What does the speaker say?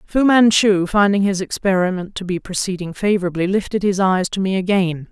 Fu Manchu, finding his experiment to be proceeding favorably, lifted his eyes to me again.